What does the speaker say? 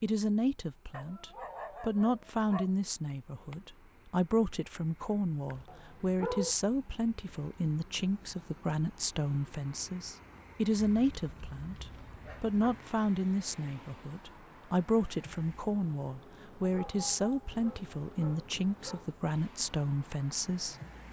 It is a native plant, but not found in this neighbourhood. I brought it from Cornwall, where it is so plentiful in the chinks of the granite stone fences. It is a native plant, but not found in this neighbourhood. I brought it from Cornwall, where it is so plentiful in the chinks of the granite stone fences.